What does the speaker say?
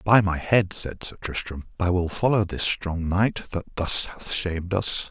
"By my head," said Sir Tristram, "I will follow this strong knight that thus hath shamed us,